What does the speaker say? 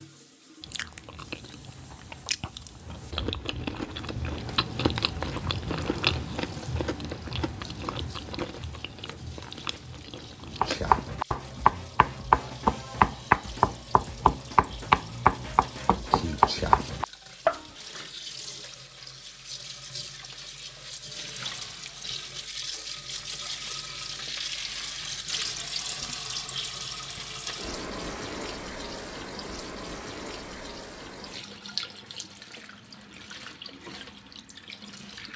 (no speech)